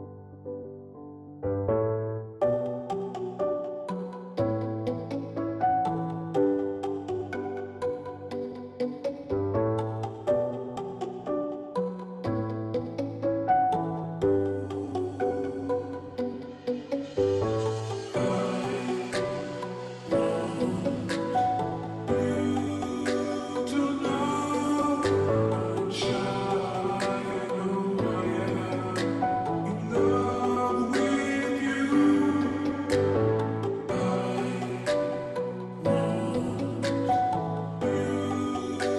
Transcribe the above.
(no speech)